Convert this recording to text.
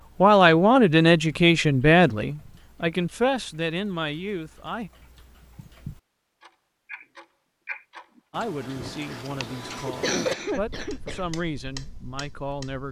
While I wanted an education badly, I confess that in my youth I would receive one of these calls, but for some reason my call never